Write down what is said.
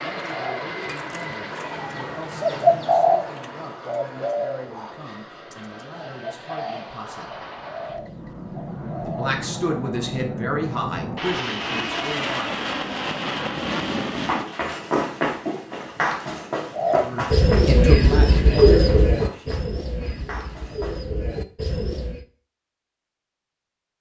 However, sometimes the possibility of sneaking up to the next area would come, and the latter was hardly possible. The black stood with his head very high, quivering from its whole body. It took Matt to catch his breath.